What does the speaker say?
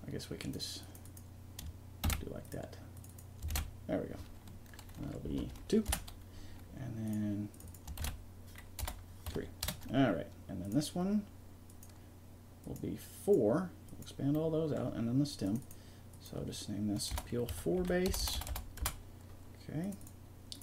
I guess we can just do like that. There we go. That'll be 2, and then 3. All right, and then this one will be 4. We'll expand all those out, and then the stem. So I'll just name this Peel 4 base. Okay,